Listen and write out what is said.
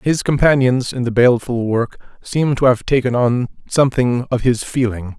His companions in the baleful work seem to have taken on something of his feeling.